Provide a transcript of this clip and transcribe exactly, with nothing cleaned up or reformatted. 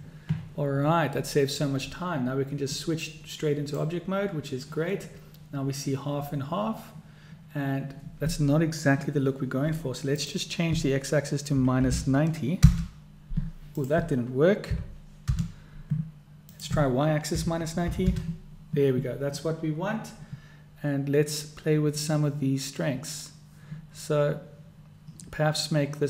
All right, that saves so much time. Now we can just switch straight into object mode, which is great. Now we see half and half, and that's not exactly the look we're going for. So let's just change the x-axis to minus ninety. Oh, that didn't work. Let's try y-axis minus ninety. There we go, that's what we want. And let's play with some of these strengths. So perhaps make this